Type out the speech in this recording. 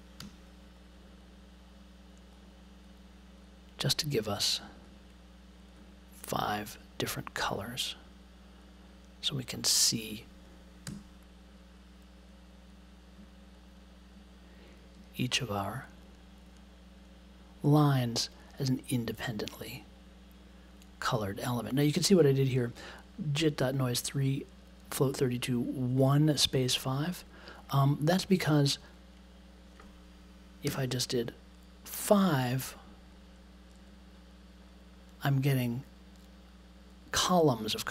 just to give us 5 different colors so we can see each of our lines as an independently colored element. Now you can see what I did here. JIT.noise3 float 32 1 space 5. That's because if I just did 5, I'm getting columns of